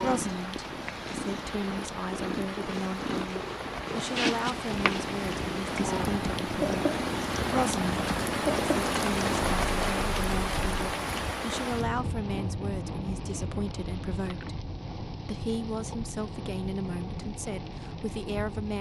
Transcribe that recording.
"Rosamond," he said, turning his eyes on her with a melancholy look, "you should allow for a man's words when he is disappointed with the world." "Rosamond," he said, turning his eyes on her with a melancholy look, "you should allow for a man's words when he is disappointed and provoked." But he was himself again in a moment, and said, with the air of a man